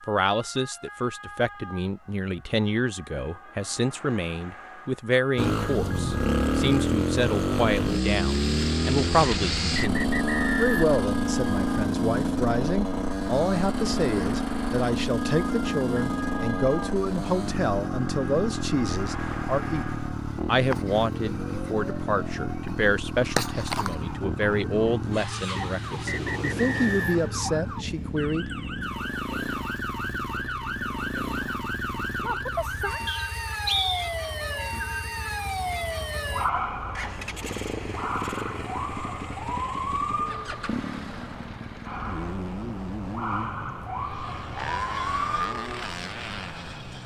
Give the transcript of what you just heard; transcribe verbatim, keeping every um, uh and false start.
Paralysis that first affected me nearly ten years ago has since remained with varying force, seems to have settled quietly down, and will probably continue. Very well then, said my friend's wife, rising. All I have to say is that I shall take the children and go to a hotel until those cheeses are eaten. I have wanted before departure to bear special testimony to a very old lesson in recklessness. You think he would be upset? She queried.